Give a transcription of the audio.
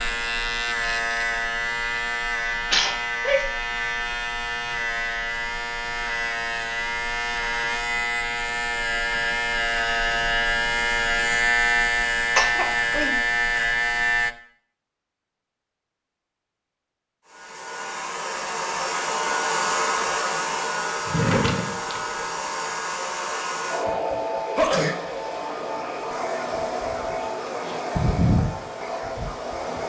(no speech)